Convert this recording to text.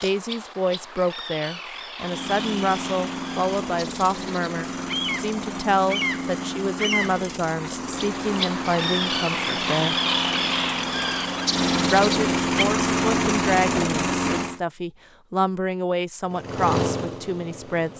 Daisy's voice broke there, and a sudden rustle, followed by a soft murmur, seemed to tell that she was in her mother's arms, seeking and finding comfort there. "Rudyard's forced slip in dragging me," said Stuffy, lumbering away somewhat cross with too many spreads.